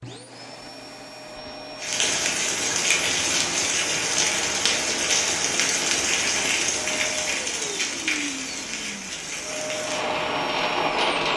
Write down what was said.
(no speech)